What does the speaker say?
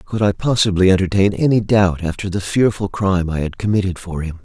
Could I possibly entertain any doubt after the fearful crime I had committed for him?